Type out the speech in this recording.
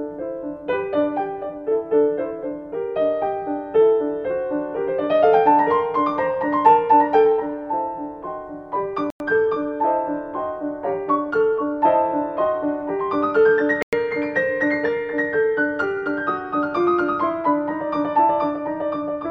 (no speech)